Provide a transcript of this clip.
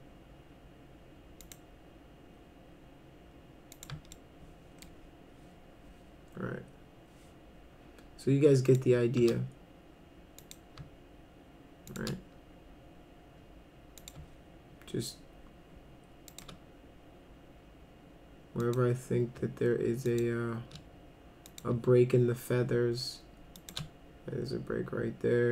All right. So you guys get the idea. All right. Just wherever I think that there is a break in the feathers, there's a break right there.